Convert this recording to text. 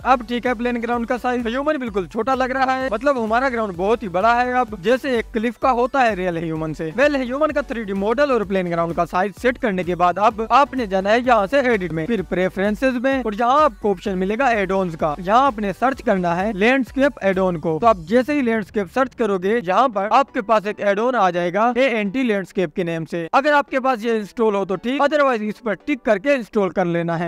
अब ठीक है, प्लेन ग्राउंड का साइज ह्यूमन बिल्कुल छोटा लग रहा है, मतलब हमारा ग्राउंड बहुत ही बड़ा है अब, जैसे एक क्लिफ का होता है रियल ह्यूमन से। वेल ह्यूमन का 3D मॉडल और प्लेन ग्राउंड का साइज सेट करने के बाद अब आपने जाना है यहाँ से एडिट में, फिर प्रेफरेंसेस में, और यहाँ आपको ऑप्शन मिलेगा एड ऑन्स का। यहाँ आपने सर्च करना है लैंडस्केप एड ऑन को। तो आप जैसे ही लैंडस्केप सर्च करोगे यहाँ पर आपके पास एक एड ऑन आ जाएगा ANT लैंडस्केप के नेम से। अगर आपके पास ये इंस्टॉल हो तो ठीक, अदरवाइज इस पर टिक करके इंस्टॉल कर लेना है।